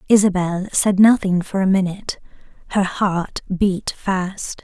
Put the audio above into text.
Isabel said nothing for a minute. Her heart beat fast.